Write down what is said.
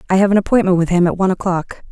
I have an appointment with him at 1 o'clock.